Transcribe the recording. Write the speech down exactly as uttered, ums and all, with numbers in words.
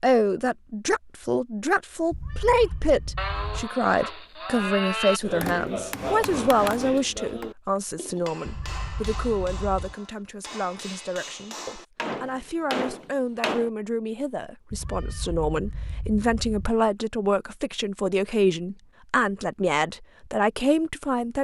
"Oh, that dreadful, dreadful plague pit!" she cried, covering her face with her hands. "Quite as well as I wish to," answered Sir Norman, with a cool and rather contemptuous glance in his direction. "And I fear I must own that rumour drew me hither," responded Sir Norman, inventing a polite little work of fiction for the occasion. "And let me add that I came to find that